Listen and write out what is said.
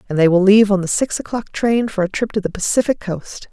and they will leave on the 6 o'clock train for a trip to the Pacific Coast.